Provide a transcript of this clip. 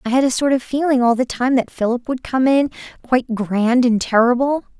I had a sort of feeling all the time that Philip would come in, quite grand and terrible.